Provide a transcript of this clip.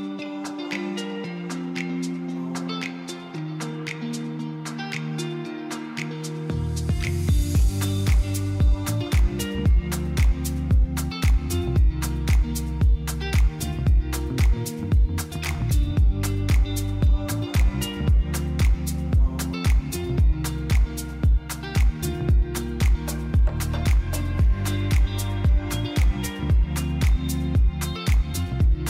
(no speech)